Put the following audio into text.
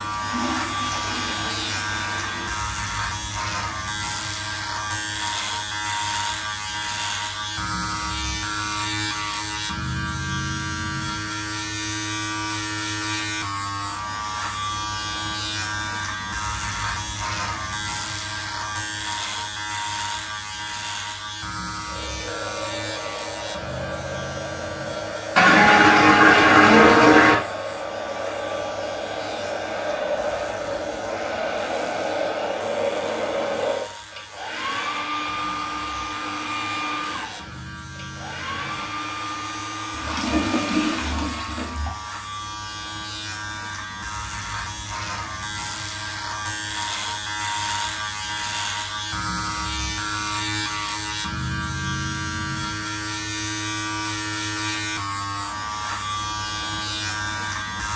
(no speech)